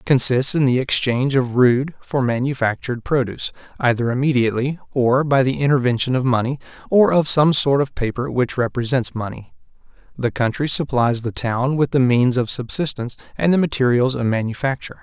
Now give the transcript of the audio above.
consists in the exchange of rude for manufactured produce, either immediately or by the intervention of money or of some sort of paper which represents money. The country supplies the town with the means of subsistence and the materials of manufacture.